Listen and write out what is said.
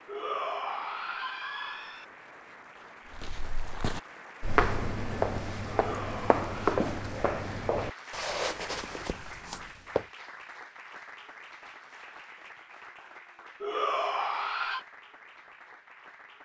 (no speech)